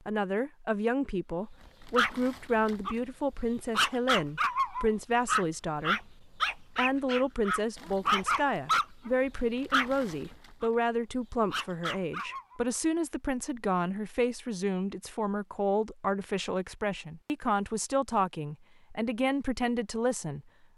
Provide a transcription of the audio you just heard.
Another, of young people, was grouped round the beautiful Princess Helene, Prince Vasily's daughter, and the little Princess Bolkonskaya, very pretty and rosy, though rather too plump for her age. But as soon as the prince had gone, her face resumed its former cold, artificial expression. The Vicomte was still talking, and again pretended to listen,